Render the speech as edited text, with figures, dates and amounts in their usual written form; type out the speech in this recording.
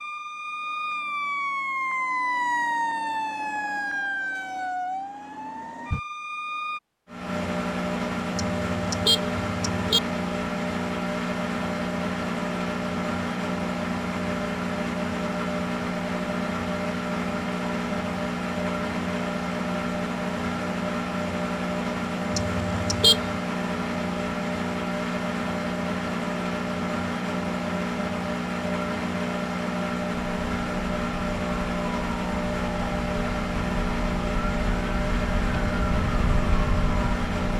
(no speech)